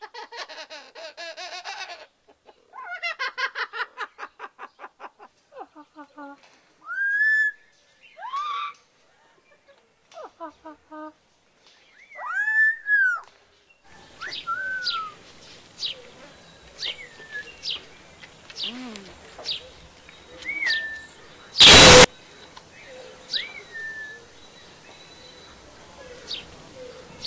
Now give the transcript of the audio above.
(no speech)